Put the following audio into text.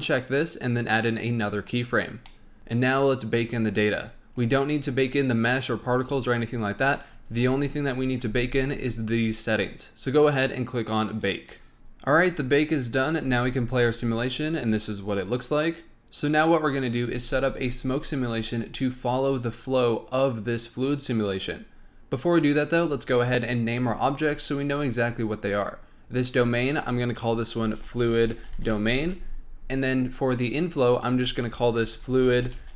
Check this and then add in another keyframe. And now let's bake in the data. We don't need to bake in the mesh or particles or anything like that. The only thing that we need to bake in is these settings. So go ahead and click on bake. Alright, the bake is done. Now we can play our simulation and this is what it looks like. So now what we're going to do is set up a smoke simulation to follow the flow of this fluid simulation. Before we do that though, let's go ahead and name our objects so we know exactly what they are. This domain, I'm going to call this one fluid domain. And then for the inflow, I'm just going to call this fluid